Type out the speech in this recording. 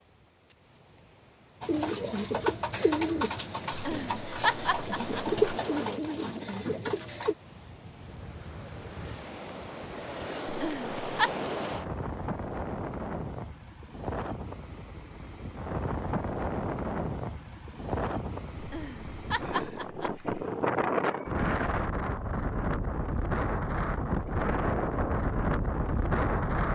(no speech)